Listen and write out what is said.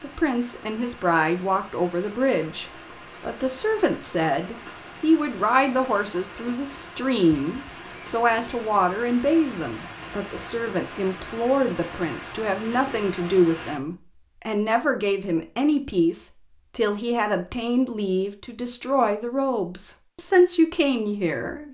The prince and his bride walked over the bridge, but the servant said he would ride the horses through the stream so as to water and bathe them. But the servant implored the prince to have nothing to do with them, and never gave him any peace till he had obtained leave to destroy the robes. "Since you came here,"